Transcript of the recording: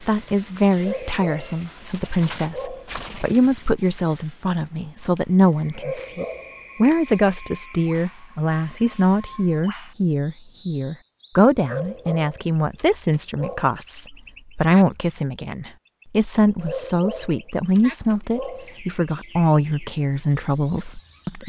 "That is very tiresome," said the princess, "but you must put yourselves in front of me so that no one can see." "Where is Augustus, dear?" "Alas, he's not here, here. Go down and ask him what this instrument costs, but I won't kiss him again. Its scent was so sweet that when you smelt it, you forgot all your cares and troubles."